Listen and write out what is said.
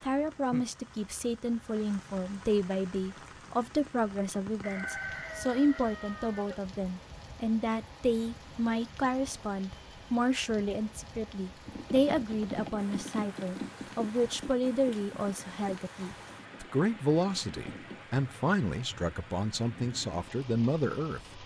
Tara promised to keep Satan fully informed day by day of the progress of events so important to both of them, and that they might correspond more surely and secretly. They agreed upon a cipher, of which Polidori also held the key. With great velocity, and finally struck upon something softer than Mother Earth.